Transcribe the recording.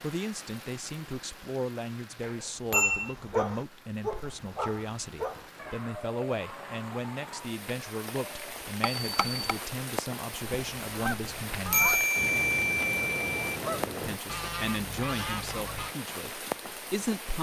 For the instant, they seemed to explore Lanyard's very soul with a look of remote and impersonal curiosity. Then they fell away, and when next the adventurer looked, the man had turned to attend to some observation of one of his companions. And enjoying himself hugely. Isn't